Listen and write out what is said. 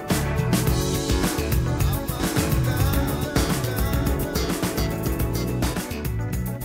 (no speech)